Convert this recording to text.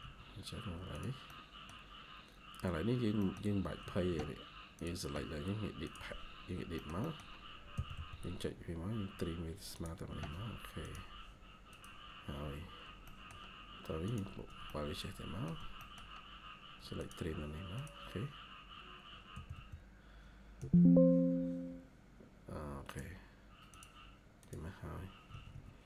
Check already. Lại ní dương bạch pay này, dương select là những hệ edit pack, những edit máu, dương check về máu, dương trim với smart tầm này máu, ok. Rồi, tới những bộ vào check tầm máu, select trim này máu, ok. Ok, thì mà hỏi.